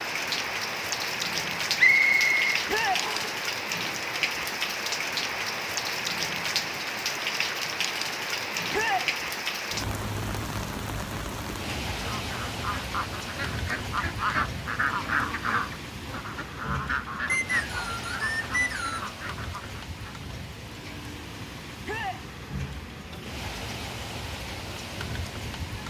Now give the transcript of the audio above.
(no speech)